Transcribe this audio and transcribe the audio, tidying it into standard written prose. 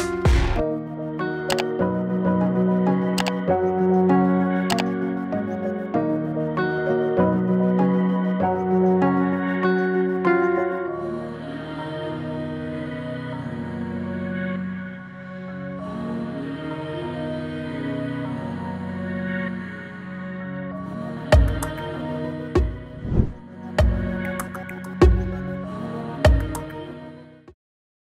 (no speech)